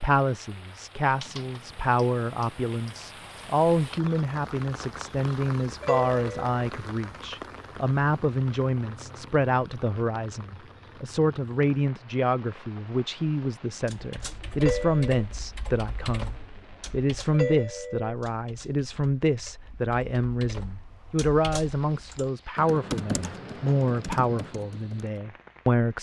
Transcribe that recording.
Palaces, castles, power, opulence, all human happiness extending as far as eye could reach. A map of enjoyments spread out to the horizon, a sort of radiant geography of which he was the center. It is from thence that I come. It is from this that I rise. It is from this that I am risen. He would arise amongst those powerful men, more powerful than they, where